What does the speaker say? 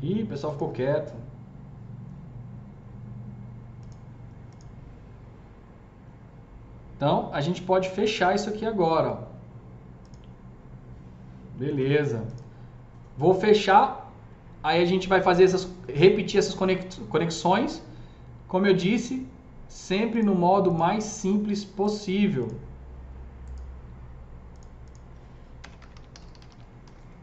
Ih, o pessoal ficou quieto. Então, a gente pode fechar isso aqui agora. Ó. Beleza. Vou fechar. Aí a gente vai fazer repetir essas conexões. Como eu disse, sempre no modo mais simples possível.